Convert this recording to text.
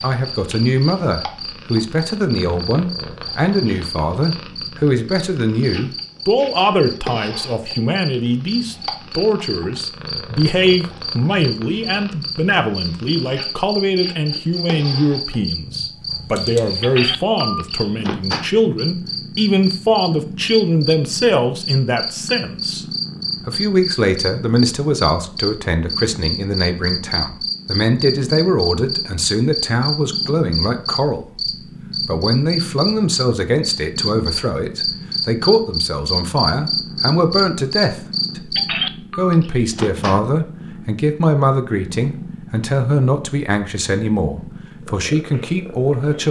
I have got a new mother, who is better than the old one, and a new father, who is better than you. To all other types of humanity, these torturers behave mildly and benevolently like cultivated and humane Europeans. But they are very fond of tormenting children, even fond of children themselves in that sense. A few weeks later, the minister was asked to attend a christening in the neighbouring town. The men did as they were ordered, and soon the tower was glowing like coral. But when they flung themselves against it to overthrow it, they caught themselves on fire and were burnt to death. Go in peace, dear father, and give my mother greeting, and tell her not to be anxious any more, for she can keep all her children.